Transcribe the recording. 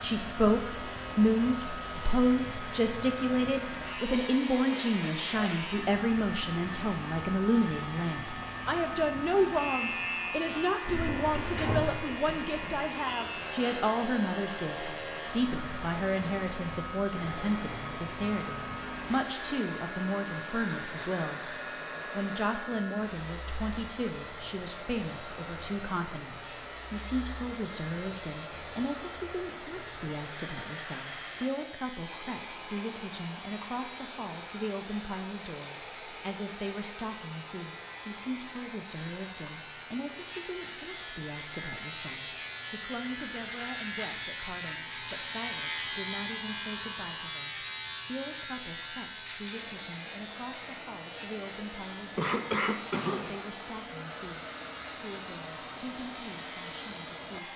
She spoke, moved, posed, gesticulated, with an inborn genius shining through every motion and tone like an illuminating lamp. I have done no wrong. It is not doing wrong to develop the one gift I have. She had all her mother's gifts, deepened by her inheritance of Morgan intensity and sincerity, much, too, of the Morgan firmness as well. When Jocelyn Morgan was 22, she was famous over 2 continents. You seem so reserved and as if you didn't want to be asked about yourself. The old couple crept through the kitchen and across the hall to the open parlor door, as if they were stalking a thief. You seem so reserved and as if you didn't want to be asked about yourself. He clung to Deborah and wept at parting, but Silas did not even say goodbye to her. The old couple crept through the kitchen and across the hall to the open parlor door, as if they were stalking a thief. Susan refused to sleep.